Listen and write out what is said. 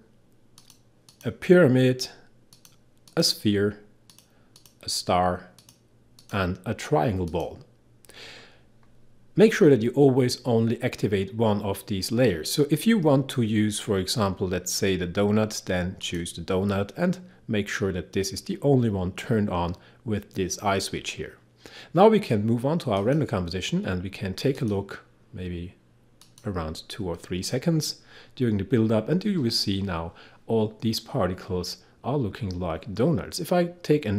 a pyramid, a sphere, a star, and a triangle ball. Make sure that you always only activate one of these layers. So if you want to use, for example, let's say the donut, then choose the donut and make sure that this is the only one turned on with this eye switch here. Now we can move on to our render composition and we can take a look maybe around 2 or 3 seconds during the build-up, and you will see now all these particles are looking like donuts. If I take a